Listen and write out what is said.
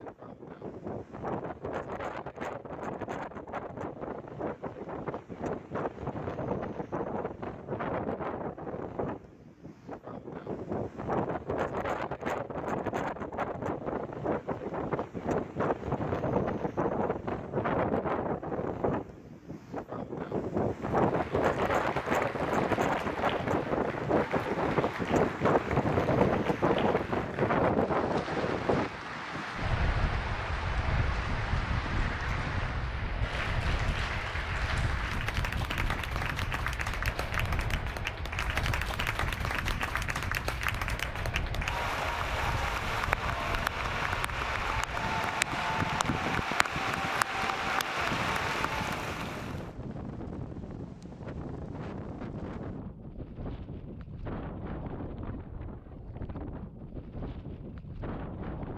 (no speech)